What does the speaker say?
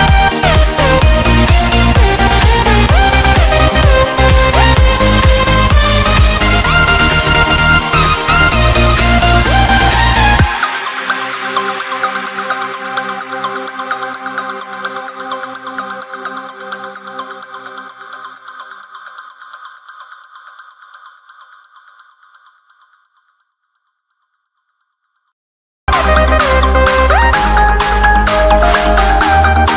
(no speech)